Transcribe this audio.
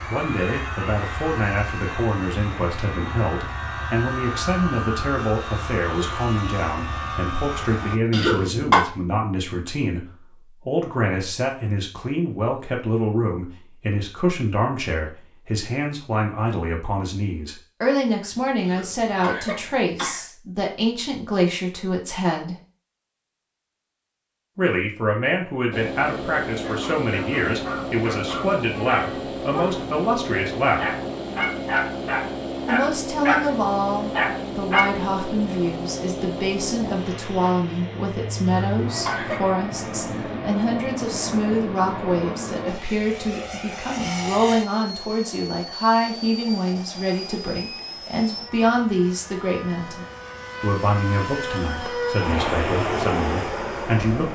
One day, about a fortnight after the coroner's inquest had been held, and when the excitement of the terrible affair was calming down and Polk Street beginning to resume its monotonous routine, Old Grannis sat in his clean, well kept little room, in his cushioned armchair, his hands lying idly upon his knees. Early next morning I set out to trace the ancient glacier to its head. Really, for a man who had been out of practice for so many years, it was a splendid laugh, a most illustrious laugh. The most telling of all the wide Hoffman views is the basin of the Tuolumne, with its meadows, forests, and hundreds of smooth rock waves that appear to be coming rolling on towards you like high heaving waves ready to break. And beyond these, the great mountain. "You are binding your books tonight," said Miss Baker, suddenly, "and you look